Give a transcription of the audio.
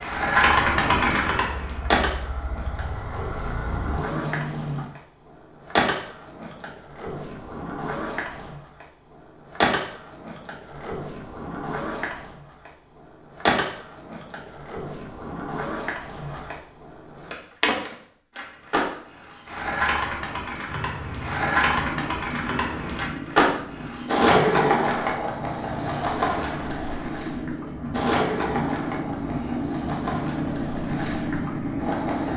(no speech)